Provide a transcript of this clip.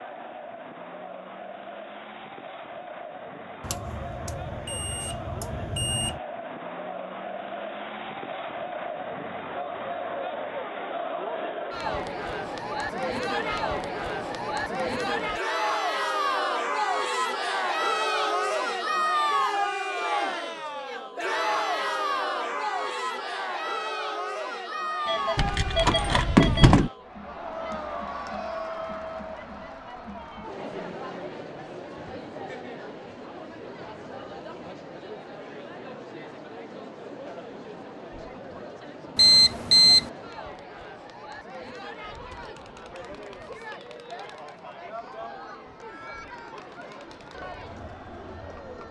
(no speech)